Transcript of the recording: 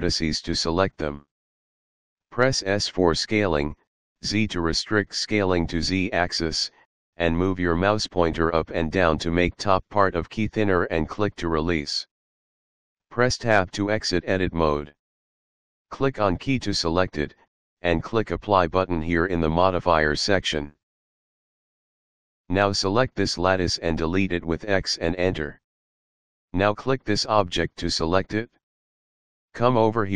vertices to select them. Press S for scaling, Z to restrict scaling to Z axis, and move your mouse pointer up and down to make top part of key thinner and click to release. Press Tab to exit edit mode. Click on key to select it, and click Apply button here in the modifiers section. Now select this lattice and delete it with X and enter. Now click this object to select it. Come over here.